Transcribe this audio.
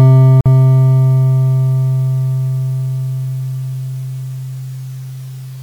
(no speech)